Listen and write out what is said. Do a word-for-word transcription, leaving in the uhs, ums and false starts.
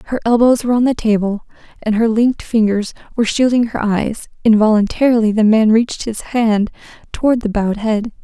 Her elbows were on the table, and her linked fingers were shielding her eyes. Involuntarily, the man reached his hand toward the bowed head.